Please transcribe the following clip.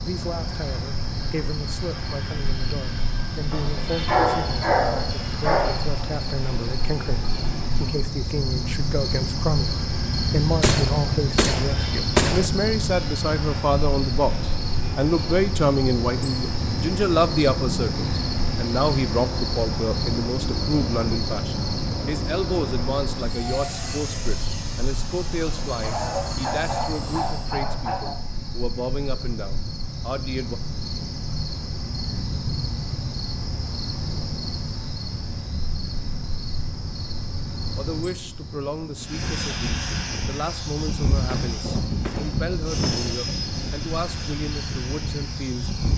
These last, however, gave them the slip by coming in the dark, and being informed of the signals of the fact that the Corinthians left half their number at Cenchreae, in case the Athenians should go against Cromna, and marched in all haste to the rescue. Miss Mary sat beside her father on the box, and looked very charming in white and blue. Ginger loved the upper circles, and now he rocked the polka in the most approved London fashion. His elbows advanced like a yacht's bowsprit, and his coattails flying, he dashed through a group of tradespeople who were bobbing up and down, hardly advanced. Or the wish to prolong the sweetness of youth, the last moments of her happiness, compelled her to linger and to ask William if the woods and fields